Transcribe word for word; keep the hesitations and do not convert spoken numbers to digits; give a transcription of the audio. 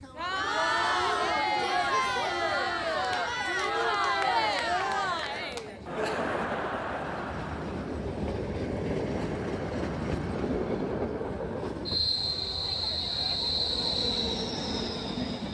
(no speech)